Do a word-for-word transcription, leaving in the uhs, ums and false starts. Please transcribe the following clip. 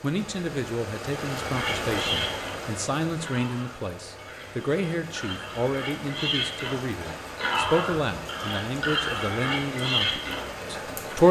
When each individual had taken his proper station, and silence reigned in the place, the gray-haired chief, already introduced to the reader, spoke aloud in the language of the Lenni Lenape.